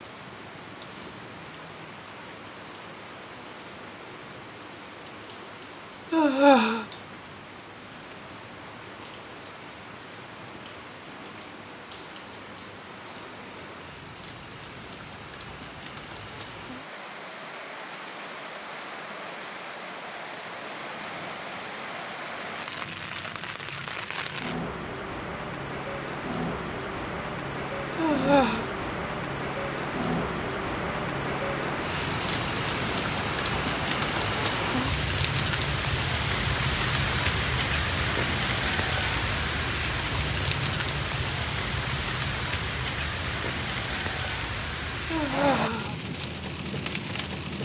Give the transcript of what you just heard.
(no speech)